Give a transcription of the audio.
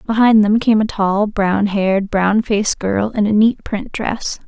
Behind them came a tall, brown-haired, brown-faced girl in a neat print dress.